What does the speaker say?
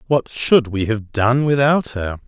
What should we have done without her?